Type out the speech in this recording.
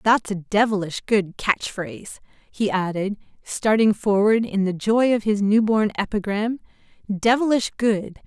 That's a devilish good catchphrase," he added, starting forward in the joy of his newborn epigram. "Devilish good.